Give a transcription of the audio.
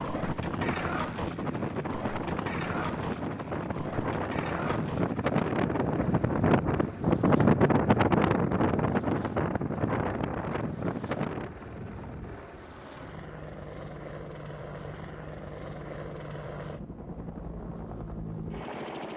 (no speech)